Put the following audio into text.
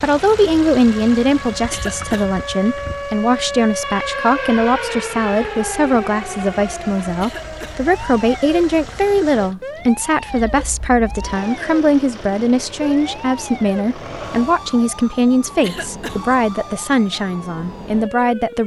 But although the Anglo-Indian did ample justice to the luncheon, and washed down a spatchcock and a lobster salad with several glasses of iced Moselle, the reprobate ate and drank very little, and sat for the best part of the time crumbling his bread in a strange, absent manner, and watching his companion's face, the bride that the sun shines on, and the bride that the